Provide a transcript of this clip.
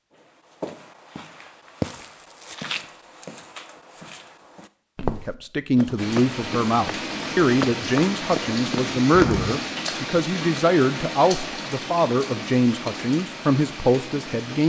Kept sticking to the roof of her mouth. Theory that James Hutchings was the murderer because he desired to oust the father of James Hutchings from his post as head game